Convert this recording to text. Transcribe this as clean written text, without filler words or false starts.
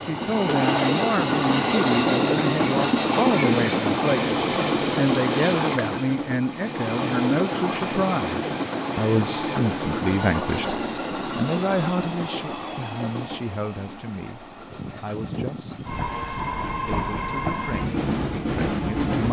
She told them a marveling truly that I had walked all the way from Clayton, and they gathered about me and echoed her notes of surprise. I was instantly vanquished, and as I heartily shook the hand she held out to me, I was just able to refrain from pressing it to my